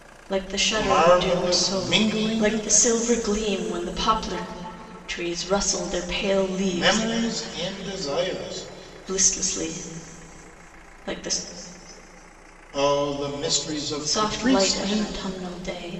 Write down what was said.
like the shudder of a doomed soul, like the silver gleam when the poplar trees rustle their pale leaves. Memories and desires. Listlessly, like the mysteries of soft light of an autumnal day.